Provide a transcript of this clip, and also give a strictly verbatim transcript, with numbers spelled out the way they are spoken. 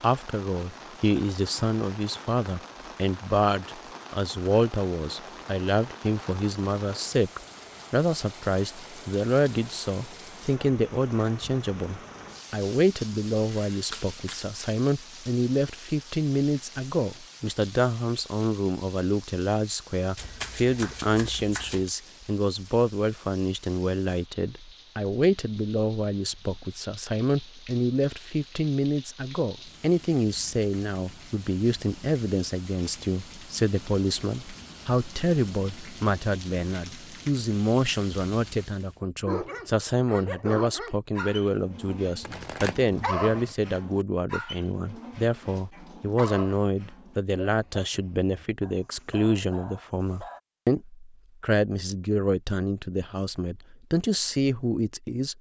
After all, he is the son of his father, and bad as Walter was, I loved him for his mother's sake." Rather surprised, the lawyer did so, thinking the old man changeable. "I waited below while you spoke with Sir Simon, and you left fifteen minutes ago." Mister Durham's own room overlooked a large square filled with ancient trees, and was both well furnished and well lighted. "I waited below while you spoke with Sir Simon, and you left fifteen minutes ago. Anything you say now will be used in evidence against you," said the policeman. "How terrible," muttered Bernard, whose emotions were not yet under control. Sir Simon had never spoken very well of Julius, but then he rarely said a good word of anyone. Therefore, he was annoyed that the latter should benefit to the exclusion of the former. "Then," cried Missus Gilroy, turning to the housemaid, "don't you see who it is?